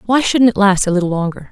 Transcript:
Why shouldn't it last a little longer?